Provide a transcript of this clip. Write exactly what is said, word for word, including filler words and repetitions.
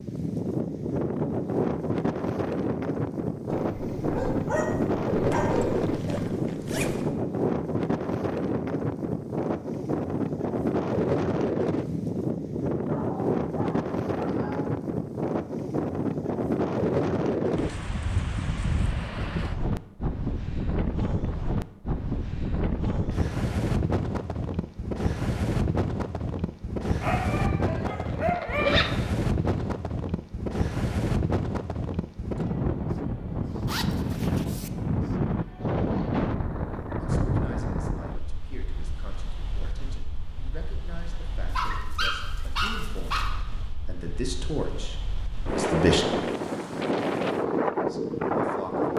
This torch is the bishop. So the flock of